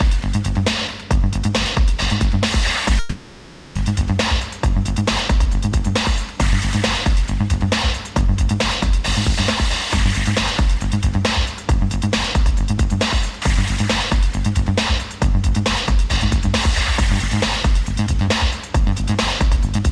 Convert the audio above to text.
(no speech)